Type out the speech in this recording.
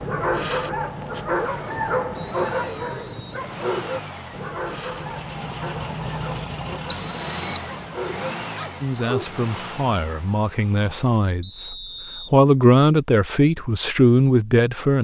As from fire marking their sides, while the ground at their feet was strewn with dead fern.